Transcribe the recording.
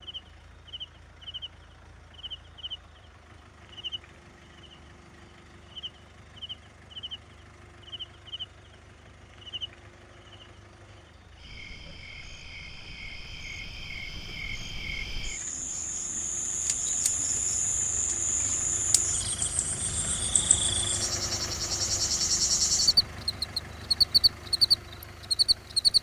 (no speech)